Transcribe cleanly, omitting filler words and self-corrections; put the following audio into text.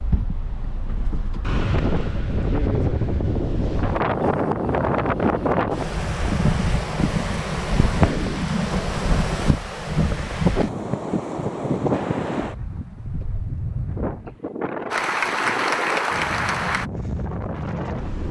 (no speech)